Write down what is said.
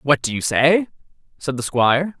"What do you say?" said the squire.